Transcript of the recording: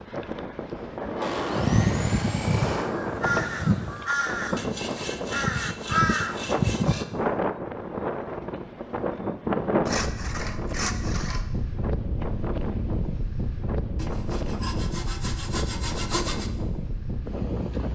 (no speech)